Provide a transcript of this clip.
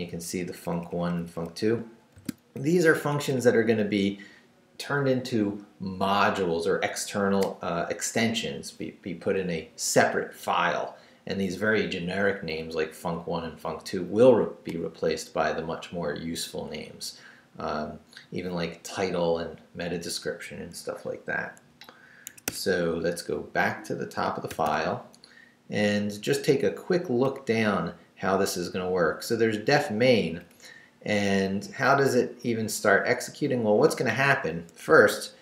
You can see the func1 and func2. These are functions that are going to be turned into modules or external extensions, be put in a separate file. And these very generic names like func1 and func2 will be replaced by the much more useful names, even like title and meta description and stuff like that. So let's go back to the top of the file and just take a quick look down how this is going to work. So there's def main, and how does it even start executing? Well, what's going to happen first,